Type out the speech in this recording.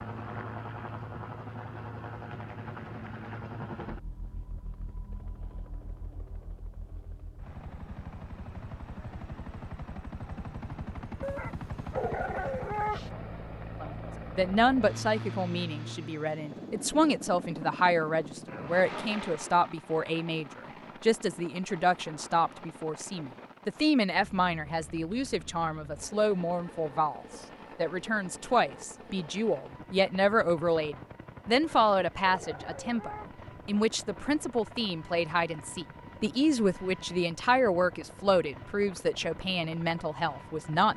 That none but psychical meanings should be read in. It swung itself into the higher register, where it came to a stop before A major, just as the introduction stopped before C major. The theme in F minor has the elusive charm of a slow, mournful valse that returns twice, bejeweled, yet never overlaid. Then followed a passage, a tempo, in which the principal theme played hide-and-seek. The ease with which the entire work is floated proves that Chopin in mental health was not